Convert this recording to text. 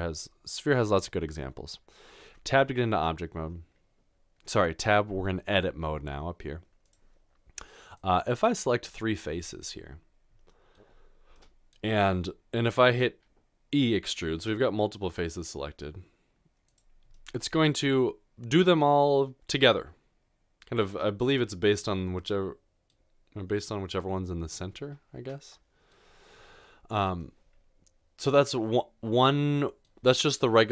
Sphere has lots of good examples. Tab to get into object mode. Sorry, tab, we're in edit mode now up here. If I select 3 faces here, and if I hit E extrude, so we've got multiple faces selected, it's going to do them all together. Kind of, I believe it's based on whichever one's in the center, I guess. So that's one. That's just the regular